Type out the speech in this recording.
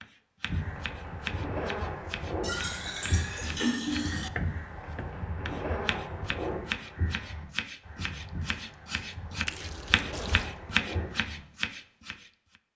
(no speech)